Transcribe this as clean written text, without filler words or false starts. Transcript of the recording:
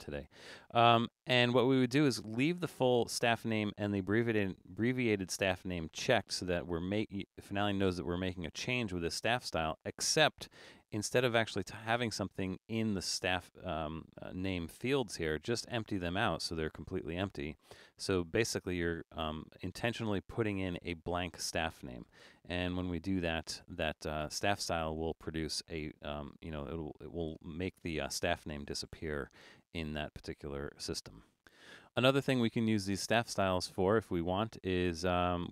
today. And what we would do is leave the full staff name and the abbreviated staff name checked so that Finale knows that we're making a change with this staff style, except instead of actually having something in the staff name fields here, just empty them out so they're completely empty. So basically you're intentionally putting in a blank staff name. And when we do that, staff style will produce a, it will make the staff name disappear in that particular system. Another thing we can use these staff styles for, if we want, is